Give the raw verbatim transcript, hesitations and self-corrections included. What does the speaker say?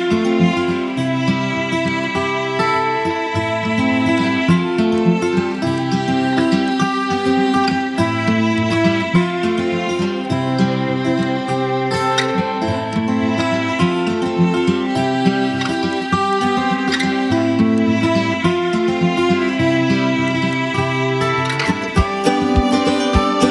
(no speech)